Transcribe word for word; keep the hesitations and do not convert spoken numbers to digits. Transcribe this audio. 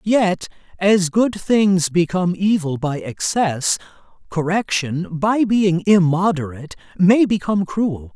Yet, as good things become evil by excess, correction, by being immoderate, may become cruel.